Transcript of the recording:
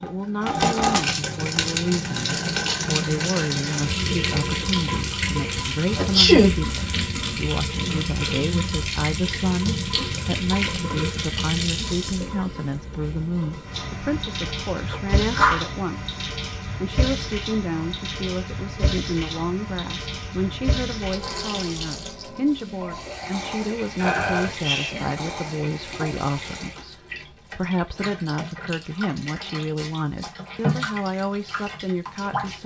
It will not be long before you will lose them, for a warrior must seek opportunities to make great amends. He watches you by day with his eye the sun, at night he gazes upon your sleeping countenance through the moon. The princess, of course, ran after it at once, and she was stooping down to feel if it was hidden in the long grass, when she heard a voice calling her, "Ingiborg!" And Sheeta was not fully satisfied with the boy's free offerings. Perhaps it had not occurred to him what she really wanted. "Remember how I always slept in your cot beside